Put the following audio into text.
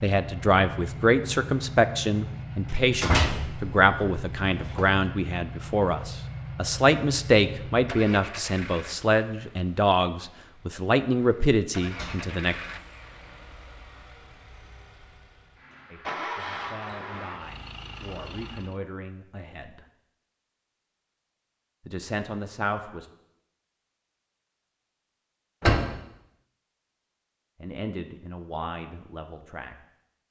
They had to drive with great circumspection and patience to grapple with the kind of ground we had before us. A slight mistake might be enough to send both sledge and dogs with lightning rapidity into the next. Or reconnoitering ahead. The descent on the south was and ended in a wide, level track.